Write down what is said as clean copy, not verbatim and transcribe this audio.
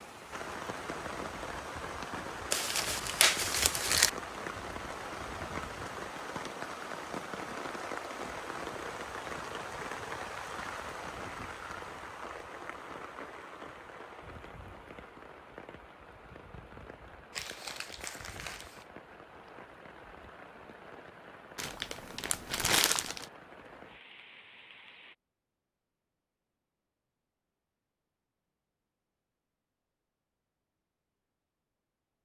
(no speech)